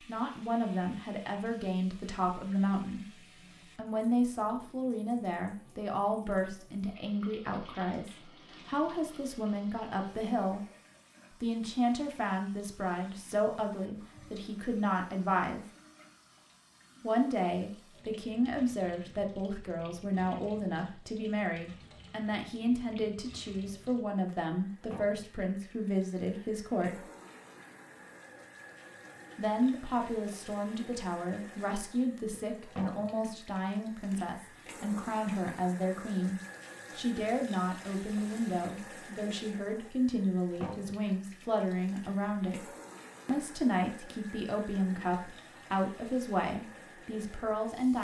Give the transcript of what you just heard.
Not one of them had ever gained the top of the mountain, and when they saw Florina there, they all burst into angry outcries. How has this woman got up the hill? The enchanter found this bride so ugly that he could not advise. One day, the king observed that both girls were now old enough to be married, and that he intended to choose for one of them the first prince who visited his court. Then the populace stormed the tower, rescued the sick and almost dying princess, and crowned her as their queen. She dared not open the window, though she heard continually his wings fluttering around it. Promised tonight to keep the opium cup out of his way. These pearls and diamonds